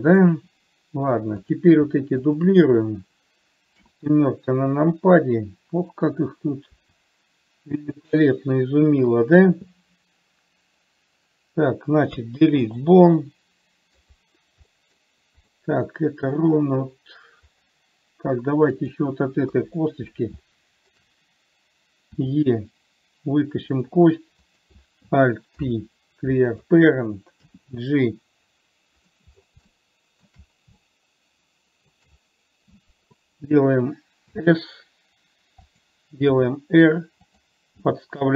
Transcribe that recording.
Да? Ладно, теперь вот эти дублируем. Семерка на нампаде. Вот как их тут великолепно изумило, да? Так, значит, delete bone. Так, это ровно. Так, давайте еще вот от этой косточки Е вытащим кость. Alt P, clear parent, G. Делаем S, делаем R, подставляем.